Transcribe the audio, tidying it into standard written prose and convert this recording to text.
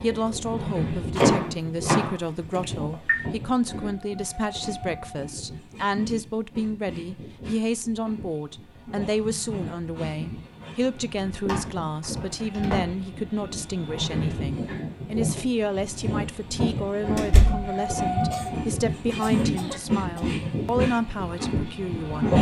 He had lost all hope of detecting the secret of the grotto. He consequently dispatched his breakfast, and, his boat being ready, he hastened on board, and they were soon under way. He looked again through his glass, but even then he could not distinguish anything. In his fear lest he might fatigue or annoy the convalescent, he stepped behind him to smile. All in our power to procure you one.